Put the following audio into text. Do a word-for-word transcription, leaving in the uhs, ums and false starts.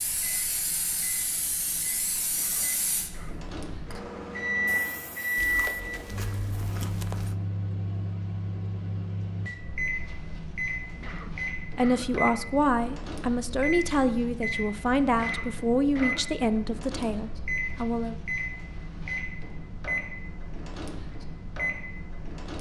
And if you ask why, I must only tell you that you will find out before you reach the end of the tale. I will...